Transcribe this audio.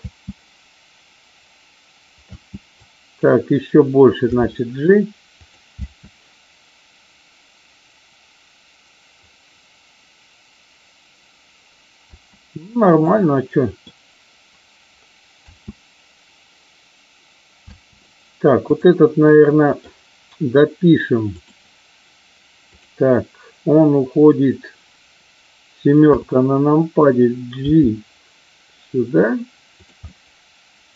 Так, еще больше, значит, G. Нормально, а что? Так, вот этот, наверное, допишем. Так, он уходит, семерка на нампаде G сюда.